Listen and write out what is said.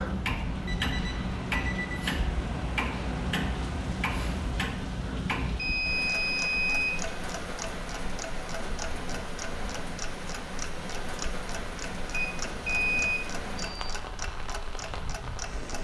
(no speech)